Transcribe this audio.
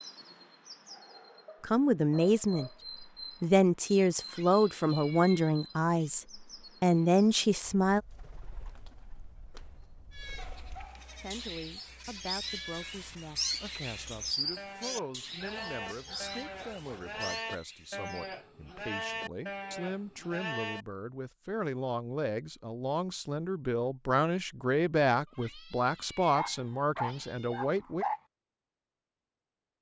come with amazement. Then tears flowed from her wondering eyes, and then she smiled tenderly about the broker's neck. A cast-off suit of clothes from any member of the Snake family, replied Cresty somewhat impatiently. Slim, trim little bird with fairly long legs, a long, slender bill, brownish-gray back with black spots and markings, and a white wing.